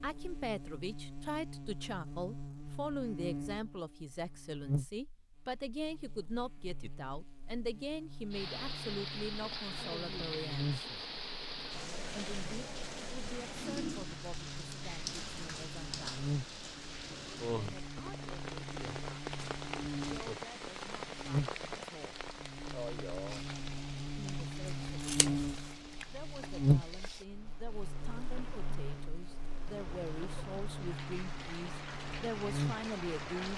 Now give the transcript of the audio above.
Akim Petrovich tried to chuckle, following the example of His Excellency, but again he could not get it out, and again he made absolutely no consolatory answer. And indeed, it would be absurd for the body to stand its members untouched. There was the balancing, there was tongue and potatoes, there were rissoles with green peas, there was finally a goose,